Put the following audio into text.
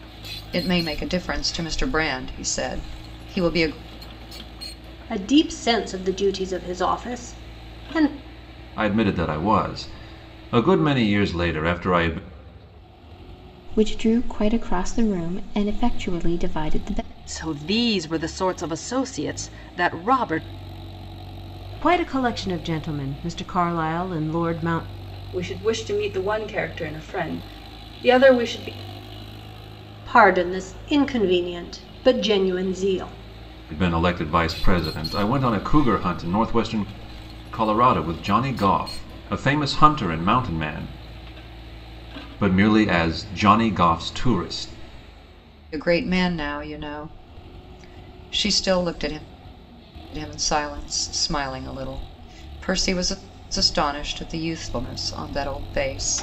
"It may make a difference to Mr. Brand," he said. "He will be a deep sense of the duties of his office, and..." I admitted that I was. A good many years later, after I had... which drew quite across the room and effectually divided the bed. So these were the sorts of associates that Robert... Quite a collection of gentlemen, Mr. Carlyle and Lord Mount... We should wish to meet the one character in a friend. The other we should be... Pardon this inconvenient but genuine zeal. I'd been elected vice president. I went on a cougar hunt in northwestern Colorado with Johnny Goff, a famous hunter and mountain man, but merely as Johnny Goff's tourist. "A great man now, you know." She still looked at him in silence, smiling a little. Percy was astonished at the youthfulness on that old face.